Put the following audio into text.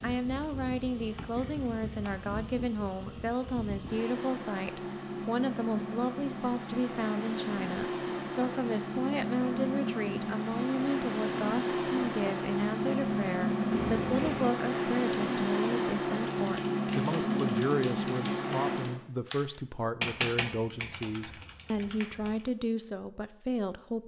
I am now writing these closing words in our God-given home, built on this beautiful site, one of the most lovely spots to be found in China. So from this quiet mountain retreat, a monument of what God can give in answer to prayer, this little book of prayer testimonies is sent forth. The most luxurious were often the first to part with their indulgencies. And he tried to do so, but failed hopelessly.